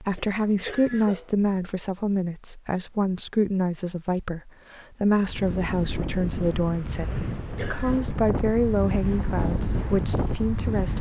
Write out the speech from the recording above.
After having scrutinized the man for several minutes, as one scrutinizes a viper, the master of the house returned to the door and said: "It is caused by very low hanging clouds, which seem to rest